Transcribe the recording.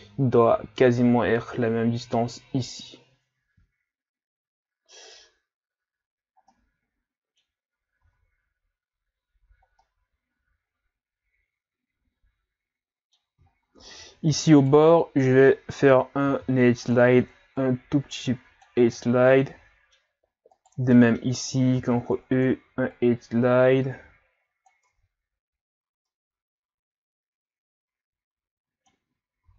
il doit quasiment être la même distance ici. Ici au bord, je vais faire un edge slide, un tout petit edge slide. De même ici, CTRL E, un edge slide.